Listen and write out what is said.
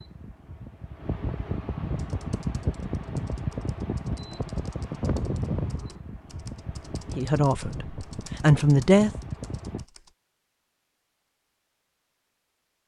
He had offered, and from the death